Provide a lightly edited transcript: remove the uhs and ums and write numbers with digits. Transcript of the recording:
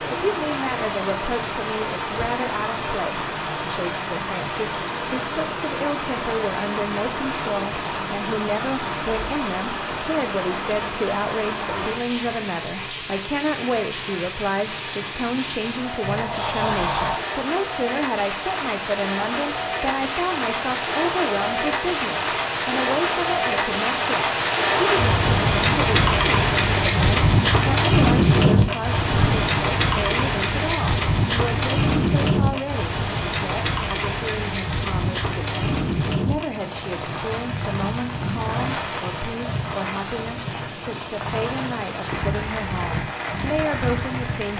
If you mean that as a reproach to me, it's rather out of place, shrieked Sir Francis, whose fits of ill temper were under no control, and who never, when in them, cared what he said to outrage the feelings of another. "I cannot wait," he replied, his tone changing to one of determination. "But no sooner had I set my foot in London than I found myself overwhelmed with business, and away from it I could not get. You did not she experienced a moment's calm, or peace, or happiness, since the fading night of quitting her home. They are both in the same